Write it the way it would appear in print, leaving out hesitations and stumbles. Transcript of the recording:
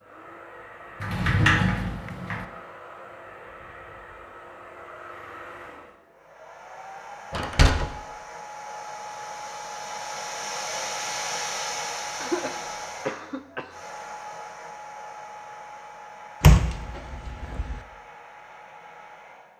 (no speech)